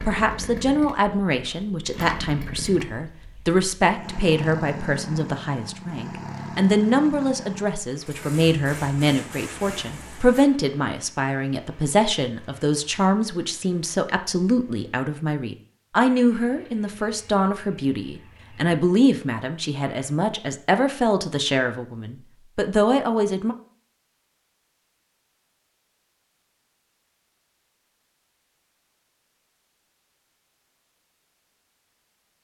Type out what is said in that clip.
Perhaps the general admiration which at that time pursued her, the respect paid her by persons of the highest rank, and the numberless addresses which were made her by men of great fortune, prevented my aspiring at the possession of those charms which seemed so absolutely out of my reach. I knew her in the first dawn of her beauty, and I believe, madam, she had as much as ever fell to the share of a woman. But though I always admired